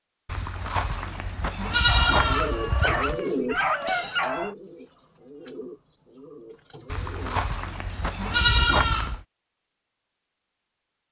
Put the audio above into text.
(no speech)